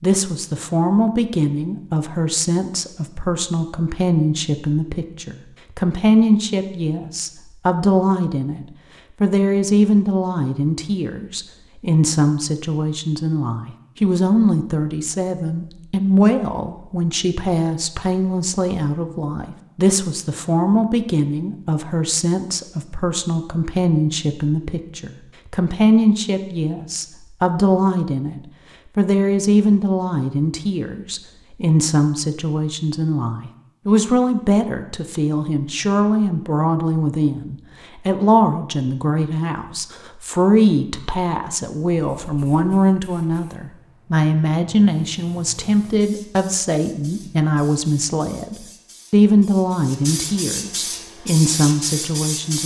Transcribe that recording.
This was the formal beginning of her sense of personal companionship in the picture. Companionship, yes, of delight in it, for there is even delight in tears in some situations in life. She was only 37 and well when she passed painlessly out of life. This was the formal beginning of her sense of personal companionship in the picture. Companionship, yes, of delight in it, for there is even delight in tears in some situations in life. It was really better to feel him surely and broadly within, at large in the great house, free to pass at will from one room to another. My imagination was tempted of Satan, and I was misled. Even delight in tears in some situations